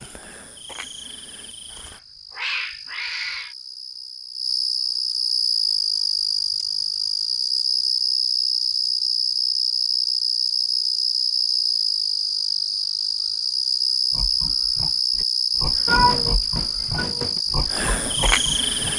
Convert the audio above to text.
(no speech)